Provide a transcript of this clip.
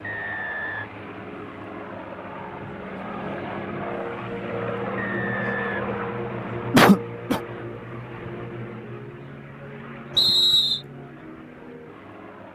(no speech)